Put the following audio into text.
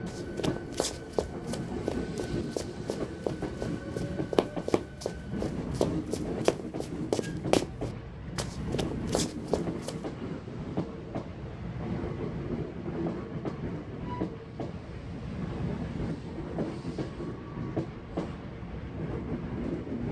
(no speech)